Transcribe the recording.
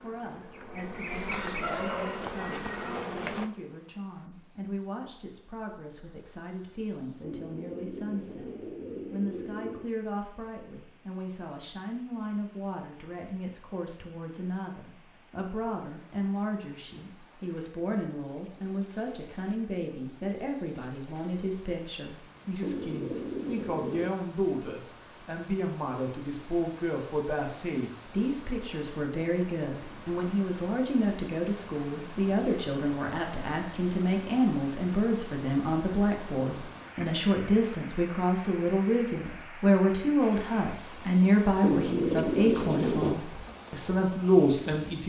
For us, as connected with the Advent Sun, it seemed to her charm, and we watched its progress with excited feelings until nearly sunset, when the sky cleared off brightly, and we saw a shining line of water directing its course towards another, a broader and larger sheep. He was born in Lowell and was such a cunning baby that everybody wanted his picture. Mrs. King, think of your own daughters and be a mother to this poor girl for their sake. These pictures were very good, and when he was large enough to go to school, the other children were apt to ask him to make animals and birds for them on the blackboard. In a short distance we crossed a little rivulet, where were 2 old huts, and nearby were heaps of acorn hulls. Excellent laws and easy